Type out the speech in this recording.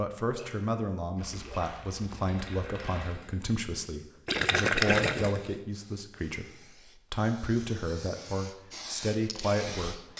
But first her mother-in-law, Mrs. Platt, was inclined to look upon her contemptuously, as a poor, delicate, useless creature. Time proved to her that for steady, quiet work